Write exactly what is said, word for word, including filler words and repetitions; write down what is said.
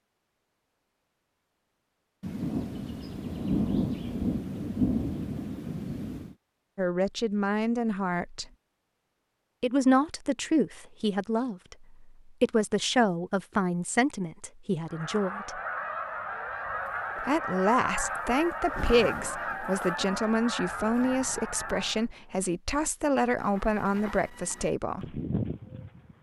Her wretched mind and heart. It was not the truth he had loved. It was the show of fine sentiment he had enjoyed. At last, thank the pigs, was the gentleman's euphonious expression as he tossed the letter open on the breakfast table.